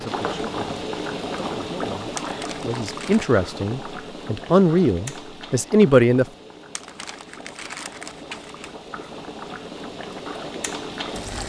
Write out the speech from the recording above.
was as interesting and unreal as anybody in the